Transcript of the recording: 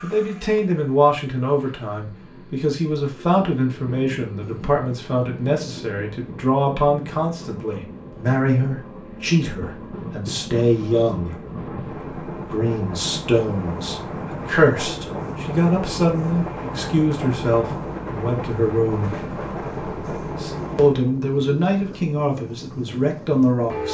They detained him in Washington overtime because he was a fount of information the departments found it necessary to draw upon constantly. Marry her, cheat her, and stay young. Green stones. Accursed. She got up suddenly, excused herself, and went to her room. Told him there was a knight of King Arthur's that was wrecked on the rocks.